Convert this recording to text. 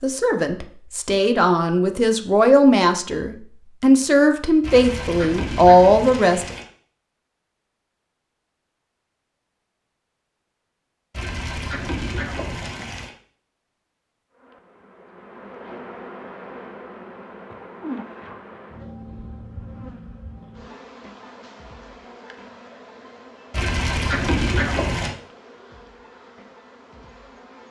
The servant stayed on with his royal master and served him faithfully all the rest.